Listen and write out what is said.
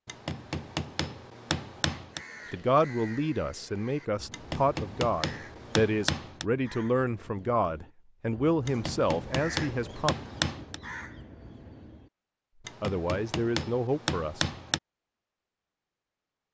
That God will lead us and make us taught of God, that is, ready to learn from God, and will Himself, as He has promised. Otherwise, there is no hope for us.